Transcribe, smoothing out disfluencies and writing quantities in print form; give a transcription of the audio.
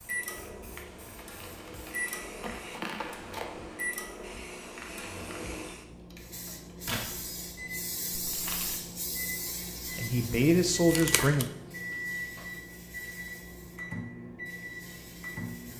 And he bade his soldiers bring him.